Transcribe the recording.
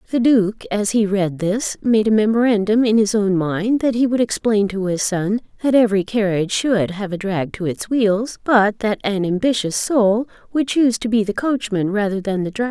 The Duke, as he read this, made a memorandum in his own mind that he would explain to his son that every carriage should have a drag to its wheels, but that an ambitious soul would choose to be the coachman rather than the driver.